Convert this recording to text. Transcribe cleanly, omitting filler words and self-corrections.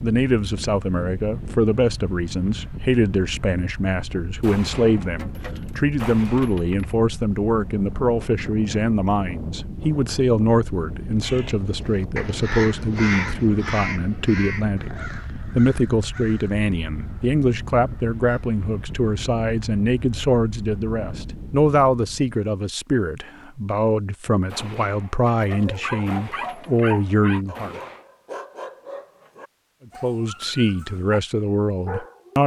The natives of South America, for the best of reasons, hated their Spanish masters who enslaved them, treated them brutally, and forced them to work in the pearl fisheries and the mines. He would sail northward in search of the strait that was supposed to lead through the continent to the Atlantic, the mythical Strait of Anian. The English clapped their grappling hooks to her sides, and naked swords did the rest. Know thou the secret of a spirit, bowed from its wild pride into shame, O yearning heart. A closed sea to the rest of the world.